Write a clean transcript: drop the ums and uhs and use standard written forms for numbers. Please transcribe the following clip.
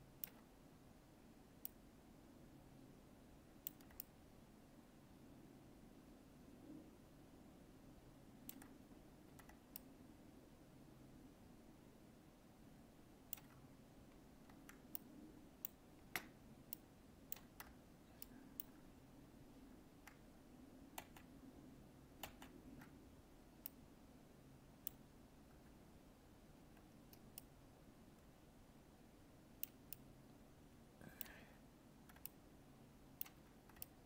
(no speech)